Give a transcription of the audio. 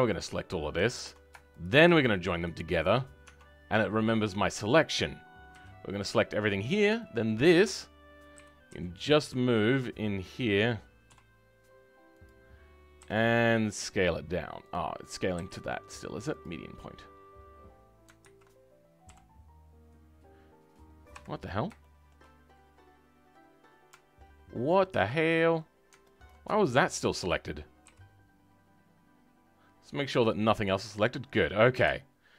We're going to select all of this. Then we're going to join them together. And it remembers my selection. We're going to select everything here. Then this. And just move in here. And scale it down. Oh, it's scaling to that still, is it? Median point. What the hell? What the hell? Why was that still selected? Let's make sure that nothing else is selected. Good, okay.